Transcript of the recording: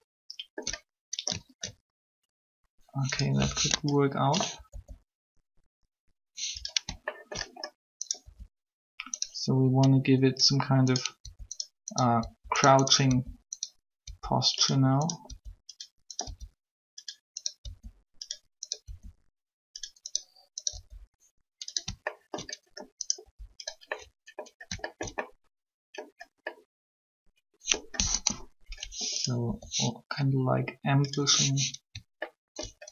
Okay, that could work out. So we want to give it some kind of crouching posture now. So kind of like ambushing